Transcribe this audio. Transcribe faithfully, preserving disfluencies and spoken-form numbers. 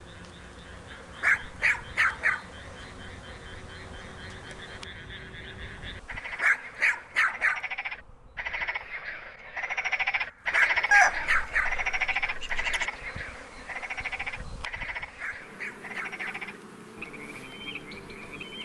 (no speech)